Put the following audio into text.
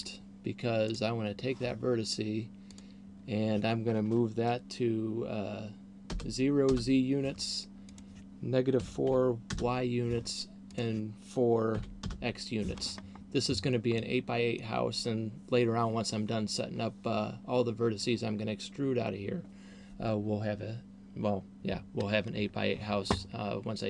because I want to take that vertice and I'm going to move that to 0z units, -4y units, and 4x units. This is going to be an 8x8 house, and later on, once I'm done setting up all the vertices I'm going to extrude out of here, we'll have an 8x8 house once I